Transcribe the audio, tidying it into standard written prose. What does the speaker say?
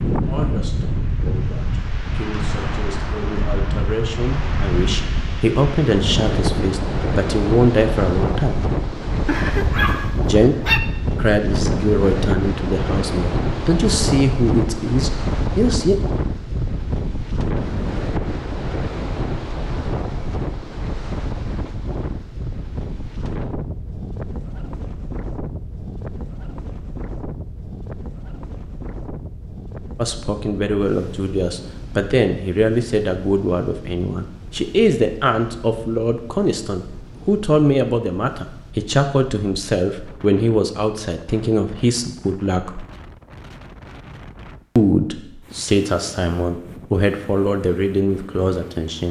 Understood. Can you suggest any alteration? I wish. He opened and shut his fist, but he won't die for a long time. Jen, cried Mrs. Gilroy, turning to the housemaid. Don't you see who it is? Yes, yes. Was spoken very well of Julius, but then he rarely said a good word of anyone. She is the aunt of Lord Coniston, who told me about the matter. He chuckled to himself when he was outside, thinking of his good luck. Good, said Sir Simon, who had followed the reading with close attention.